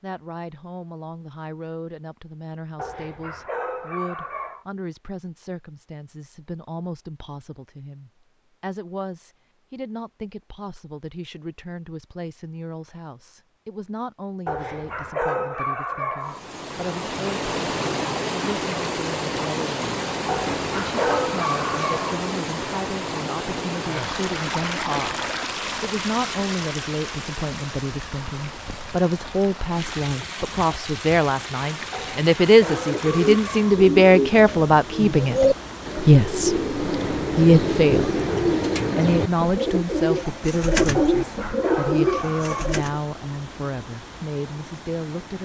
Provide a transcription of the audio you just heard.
That ride home along the high road and up to the Manor House stables would, under his present circumstances, have been almost impossible to him. As it was, he did not think it possible that he should return to his place in the Earl's house. It was not only of his late disappointment that he was thinking, but of his and she felt, moreover, that John was entitled to an opportunity of pleading his own cause. It was not only of his late disappointment that he was thinking, but of his whole past life. But Crofts was there last night, and if it is a secret, he didn't seem to be very careful about keeping it. Yes, he had failed, and he acknowledged to himself with bitter reproaches that he had failed now and forever. Maid Mrs. Dale looked at